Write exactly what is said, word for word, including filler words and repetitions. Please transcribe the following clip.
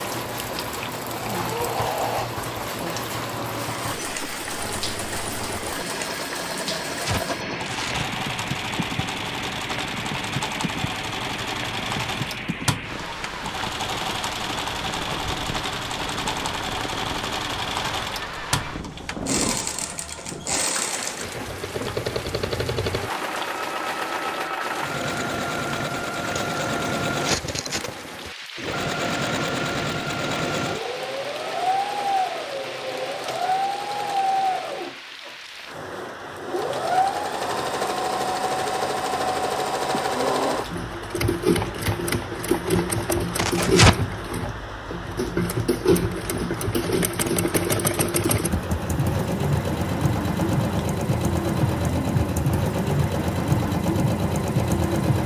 (no speech)